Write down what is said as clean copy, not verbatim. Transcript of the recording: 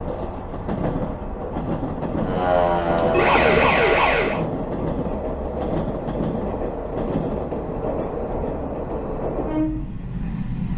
(no speech)